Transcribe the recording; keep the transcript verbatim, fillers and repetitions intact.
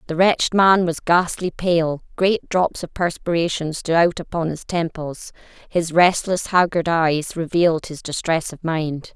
The wretched man was ghastly pale, great drops of perspiration stood out upon his temples. His restless, haggard eyes revealed his distress of mind.